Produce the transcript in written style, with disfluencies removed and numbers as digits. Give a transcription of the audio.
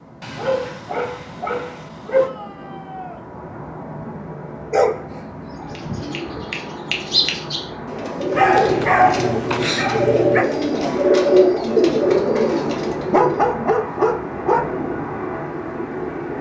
(no speech)